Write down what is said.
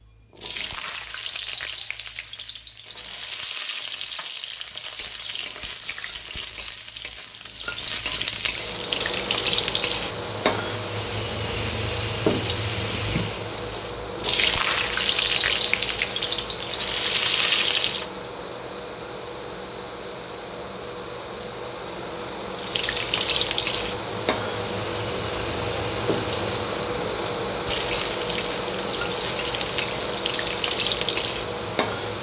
(no speech)